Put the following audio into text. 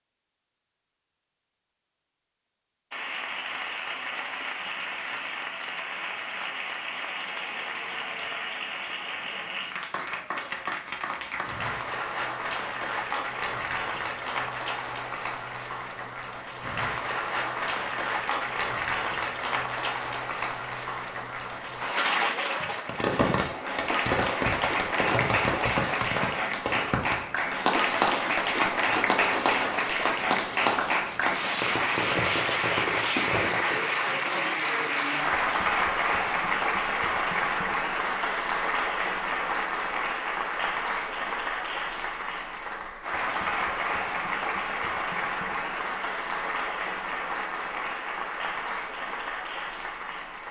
(no speech)